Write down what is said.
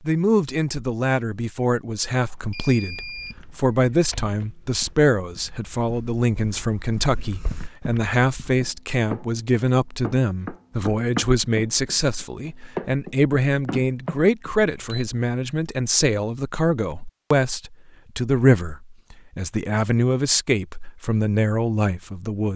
They moved into the ladder before it was half completed, for by this time the Sparrows had followed the Lincolns from Kentucky, and the half-faced camp was given up to them. The voyage was made successfully, and Abraham gained great credit for his management and sale of the cargo, west to the river, as the avenue of escape from the narrow life of the woods.